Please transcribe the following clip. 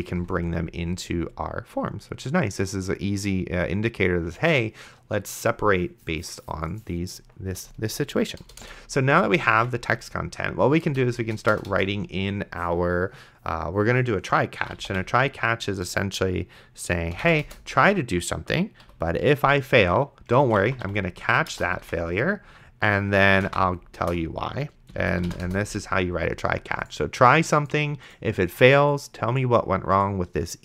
we can bring them into our forms, which is nice. This is an easy indicator that, hey, let's separate based on this situation. So now that we have the text content, what we can do is we can start writing in our, we're going to do a try catch. And a try catch is essentially saying, hey, try to do something, but if I fail, don't worry, I'm going to catch that failure, and then I'll tell you why. And this is how you write a try catch. So try something. If it fails, tell me what went wrong with this